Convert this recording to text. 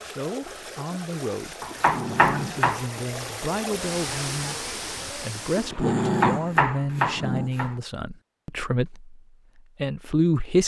So, on the road, horns jingling, bridle bells ringing, and breastplates of armed men shining in the sun. Trim it, and flew hissing